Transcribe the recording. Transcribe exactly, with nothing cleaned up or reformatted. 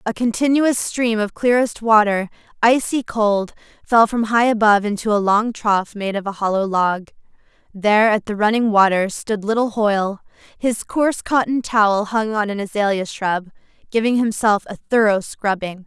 A continuous stream of clearest water, icy cold, fell from high above into a long trough made of a hollow log. There at the running water stood little Hoyle. His coarse cotton towel hung on an azalea shrub, giving himself a thorough scrubbing.